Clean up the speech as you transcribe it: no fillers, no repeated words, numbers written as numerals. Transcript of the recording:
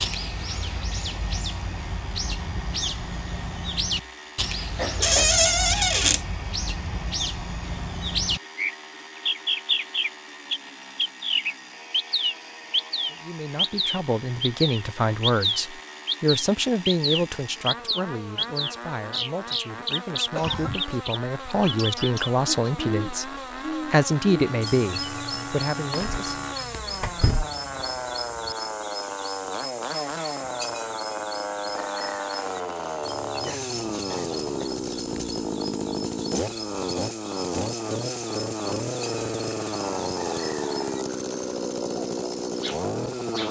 You may not be troubled in the beginning to find words. Your assumption of being able to instruct or lead or inspire a multitude or even a small group of people may appall you as being colossal impudence, as indeed it may be, but having once